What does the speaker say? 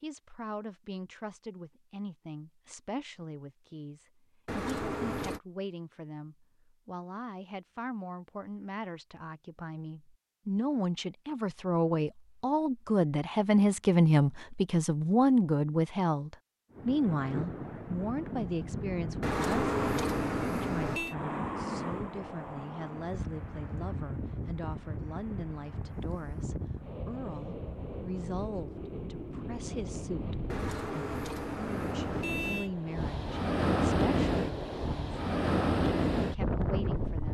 He's proud of being trusted with anything, especially with keys, and he often kept waiting for them, while I had far more important matters to occupy me. No one should ever throw away all good that heaven has given him because of one good withheld. Meanwhile, warned by the experience with Leslie, which might have turned out so differently had Leslie played lover and offered London life to Doris, Earl resolved to press his suit and urge early marriage, especially because he kept waiting for them.